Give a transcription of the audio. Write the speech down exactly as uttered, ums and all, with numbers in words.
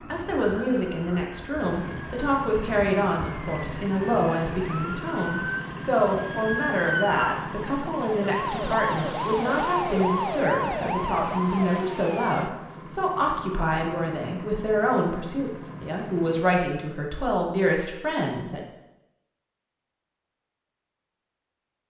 As there was music in the next room, the talk was carried on, of course, in a low and becoming tone, though, for the matter of that, the couple in the next apartment would not have been disturbed had the talking been ever so loud. So occupied were they with their own pursuits, Leah, who was writing to her twelve dearest friends at